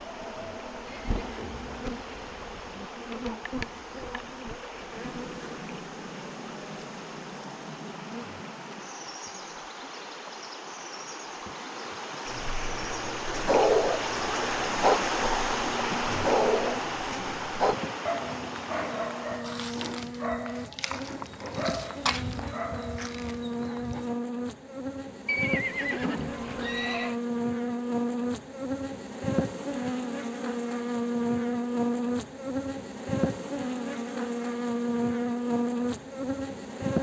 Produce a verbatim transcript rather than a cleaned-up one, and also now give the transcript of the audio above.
(no speech)